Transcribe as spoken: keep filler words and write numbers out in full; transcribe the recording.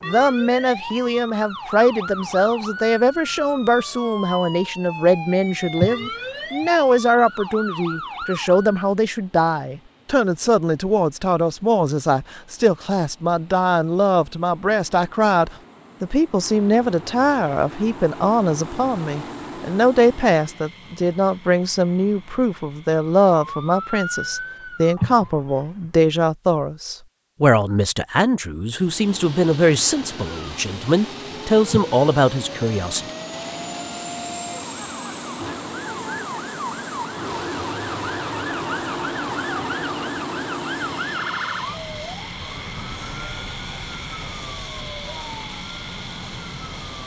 The men of Helium have prided themselves that they have ever shown Barsoom how a nation of red men should live. Now is our opportunity to show them how they should die." Turning suddenly towards Tardos Mors, as I still clasped my dying love to my breast, I cried, "The people seem never to tire of heaping honors upon me, and no day passed that did not bring some new proof of their love for my princess, the incomparable Dejah Thoris." Whereon Mister Andrews, who seems to have been a very sensible old gentleman, tells him all about his curiosity.